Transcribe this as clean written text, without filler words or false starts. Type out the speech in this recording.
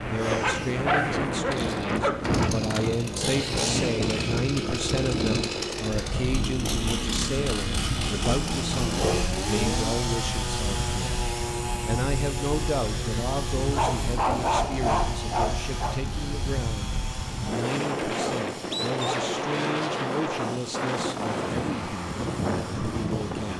There's 310 schools, but I am safe to say that 90% of them are occasions in which a sailor, without dishonour, may well wish himself dead. And I have no doubt that of those who had the experience of their ship taking the ground, 90% notice a strange motionlessness of everything that we look at.